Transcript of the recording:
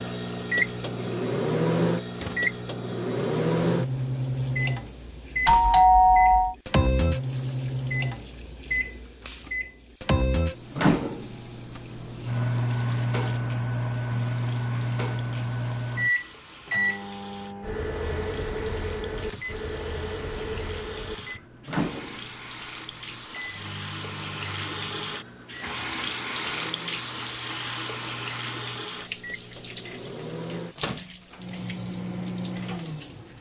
(no speech)